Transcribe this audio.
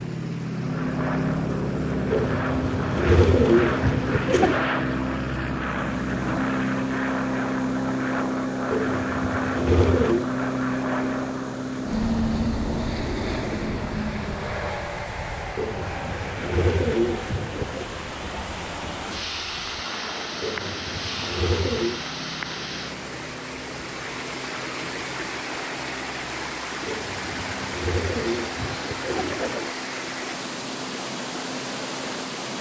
(no speech)